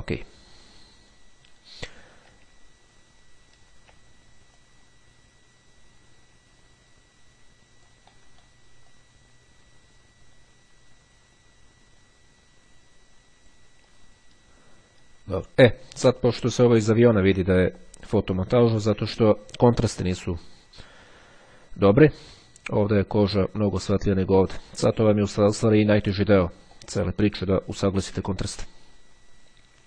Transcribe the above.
Oke. Dobro. Sad pošto se ovo iz aviona vidi da je fotomontažno, zato što kontrasti nisu dobri. Ovdje je koža mnogo svetlija nego ovdje. Sad to vam je u stvari i najteži deo cele priče, da usaglasite kontraste.